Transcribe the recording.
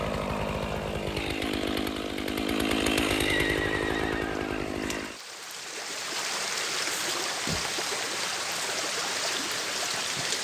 (no speech)